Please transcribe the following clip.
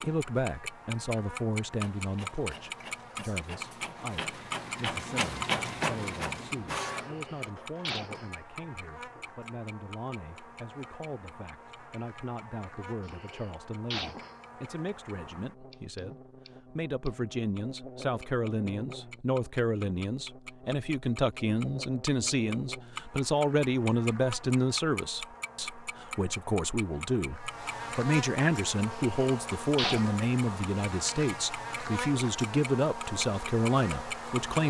He looked back and saw the four standing on the porch. Jarvis, Ike, Mrs. Simmons, followed by Sue. I was not informed of it when I came here, but Madame Delaunay has recalled the fact, and I cannot doubt the word of a Charleston lady. It's a mixed regiment, he said, made up of Virginians, South Carolinians, North Carolinians, and a few Kentuckians and Tennesseans, but it's already one of the best in the service, which of course we will do. But Major Anderson, who holds the fort in the name of the United States, refuses to give it up to South Carolina, which claims